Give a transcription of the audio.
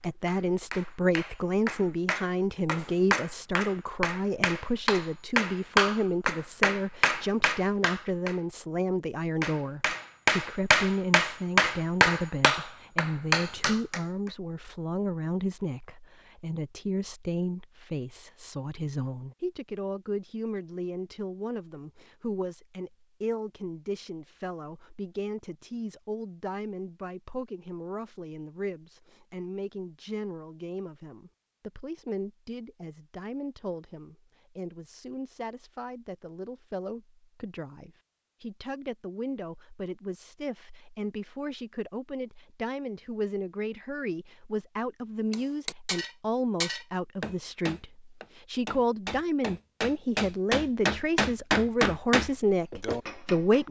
At that instant Braith, glancing behind him, gave a startled cry, and pushing the two before him into the cellar, jumped down after them and slammed the iron door. He crept in and sank down by the bed, and there 2 arms were flung around his neck, and a tear-stained face sought his own. He took it all good-humouredly until one of them, who was an ill-conditioned fellow, began to tease old Diamond by poking him roughly in the ribs, and making general game of him. The policeman did as Diamond told him, and was soon satisfied that the little fellow could drive. He tugged at the window, but it was stiff, and before she could open it, Diamond, who was in a great hurry, was out of the mews and almost out of the street. She called "Diamond" when he had laid the traces over the horse's neck. The weight